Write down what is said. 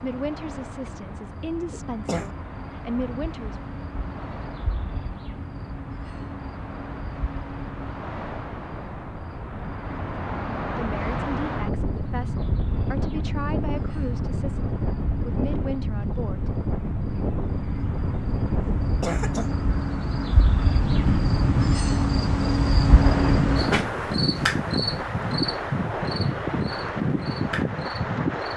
Midwinter's assistance is indispensable, and Midwinter's... The merits and defects of the vessel are to be tried by a cruise to Sicily, with Midwinter on board.